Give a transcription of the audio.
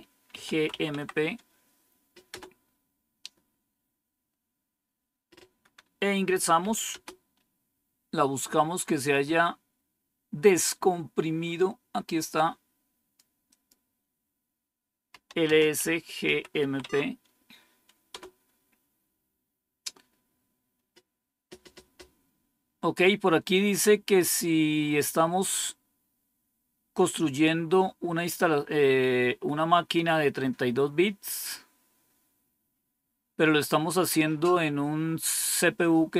GMP e ingresamos, la buscamos que se haya descomprimido, aquí está LSGMP. Ok, por aquí dice que si estamos construyendo una máquina de 32 bits, pero lo estamos haciendo en un CPU que